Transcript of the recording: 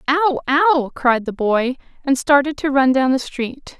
"Ow! Ow!" cried the boy, and started to run down the street.